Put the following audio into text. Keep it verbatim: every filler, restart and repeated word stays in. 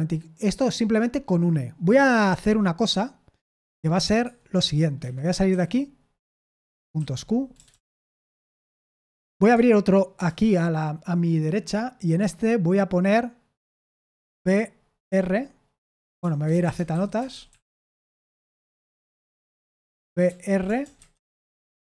Esto simplemente con un E. Voy a hacer una cosa que va a ser lo siguiente. Me voy a salir de aquí. Puntos Q. Voy a abrir otro aquí a, la, a mi derecha y en este voy a poner P R. Bueno, me voy a ir a Z notas. P R